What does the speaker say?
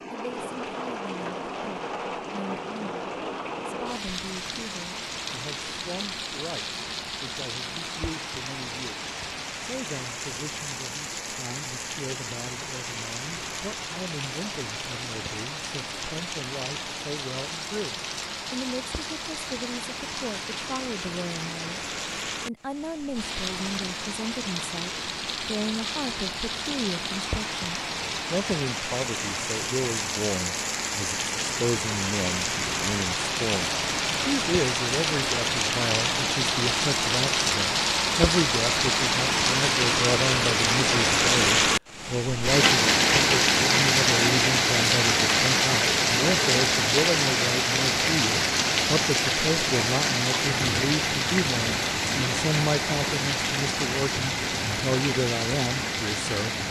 Pervasive feeling of hope and anger. Sparvan the Achiever. He has strong rights, which I have misused for many years. Say then, physician doesn't find to cure the body or the mind. What time inventing can there be, since strength and life so well agree? In the midst of the festivities of the court which followed the royal marriage, an unknown minstrel one day presented himself, bearing a harp of peculiar construction. Nothing in poverty so ill is born as exposing men to winning scorn. Truth is that every death is violent, which is the effect of accident. Every death which is not gradually brought on by the misery of age, or when life is accomplished for any other reason than that it is somehow. And therefore to willingly write my fear, what the supposed will not now give me leave to do now, and send my compliments to Mr. Wharton, and tell you that I am, dear sir,